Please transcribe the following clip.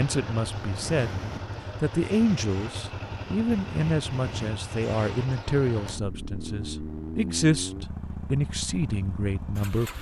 Hence it must be said that the angels, even inasmuch as they are immaterial substances, exist in exceeding great number